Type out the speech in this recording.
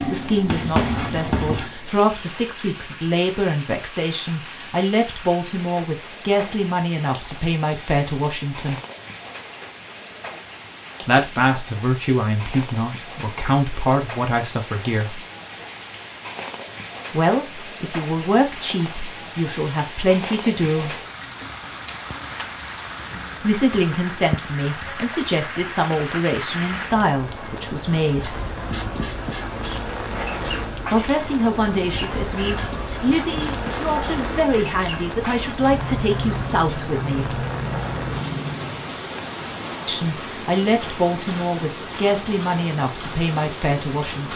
The scheme was not successful, for after 6 weeks of labour and vexation, I left Baltimore with scarcely money enough to pay my fare to Washington. That fast to virtue I impute not, or count part of what I suffer here. Well, if you will work cheap, you shall have plenty to do. Mrs. Lincoln sent for me and suggested some alteration in style, which was made. While dressing her one day, she said to me, "Lizzie, you are so very handy that I should like to take you south with me." I left Baltimore with scarcely money enough to pay my fare to Washington.